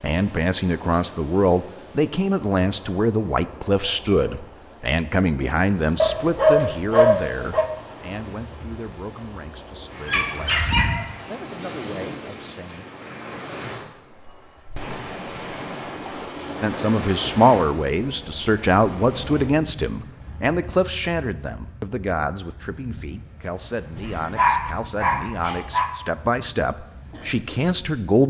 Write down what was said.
and passing across the world, they came at last to where the white cliffs stood, and coming behind them, split them here and there, and went through their broken ranks to split at last. That is another way of saying sent some of his smaller waves to search out what stood against him, and the cliffs shattered them. Of the gods with tripping feet, Chalcedony Onyx, step by step, she cast her golden